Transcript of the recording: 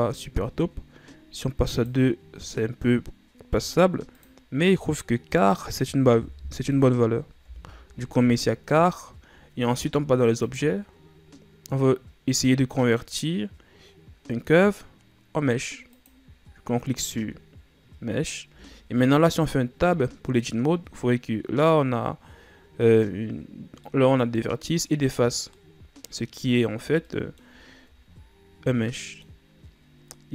pas super top. Si on passe à 2, c'est un peu passable. Mais il trouve que quart, c'est une bonne valeur. Du coup, on met ici à quart. Et ensuite, on part dans les objets. On va essayer de convertir une curve en mèche. On clique sur mèche. Et maintenant, là, si on fait un tab pour l'Edit Mode, vous voyez que là, on a des vertices et des faces. Ce qui est en fait un mèche.